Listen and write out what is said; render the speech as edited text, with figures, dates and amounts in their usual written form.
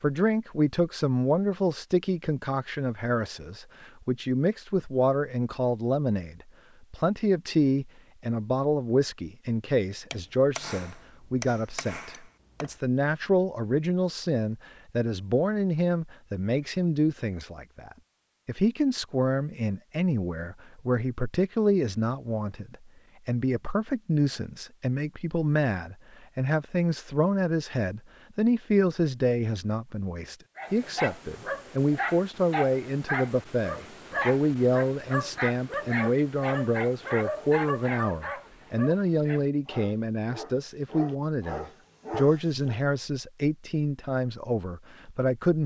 For drink we took some wonderful sticky concoction of Harris's, which you mixed with water and called lemonade, plenty of tea, and a bottle of whiskey, in case, as George said, we got upset. It's the natural, original sin that is born in him that makes him do things like that. If he can squirm in anywhere where he particularly is not wanted, and be a perfect nuisance, and make people mad, and have things thrown at his head, then he feels his day has not been wasted. He accepted, and we forced our way into the buffet, where we yelled and stamped and waved our umbrellas for a quarter of an hour, and then a young lady came and asked us if we wanted any. George's and Harris's 18 times over, but I couldn't